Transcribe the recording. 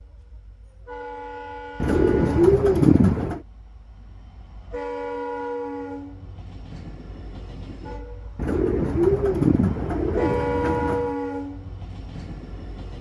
(no speech)